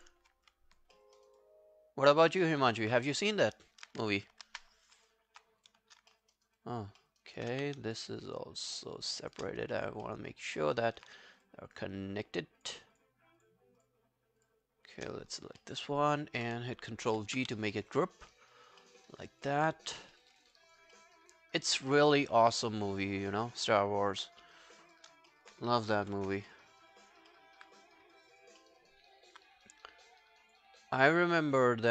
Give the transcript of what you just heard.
What about you, Himanshu? Have you seen that movie? Okay, this is also separated. I want to make sure that they're connected. Okay, let's select this one and hit Ctrl G to make it group like that. It's really awesome movie, you know, Star Wars. Love that movie. I remember that